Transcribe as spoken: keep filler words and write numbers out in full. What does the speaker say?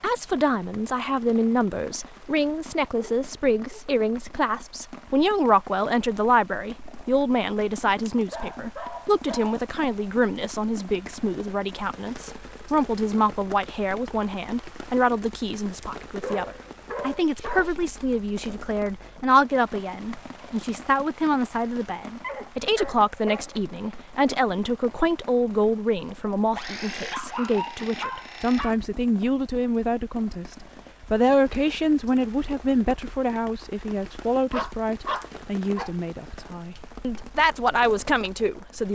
As for diamonds, I have them in numbers. Rings, necklaces, sprigs, earrings, clasps. When young Rockwell entered the library, the old man laid aside his newspaper, looked at him with a kindly grimness on his big, smooth, ruddy countenance, rumpled his mop of white hair with one hand, and rattled the keys in his pocket with the other. "I think it's perfectly sweet of you," she declared, "and I'll get up again." And she sat with him on the side of the bed. At eight o'clock the next evening, Aunt Ellen took her quaint old gold ring from a moth-eaten case and gave it to Richard. Sometimes the thing yielded to him without a contest, but there were occasions when it would have been better for the house if he had swallowed his pride and used a made-up tie. "That's what I was coming to," said the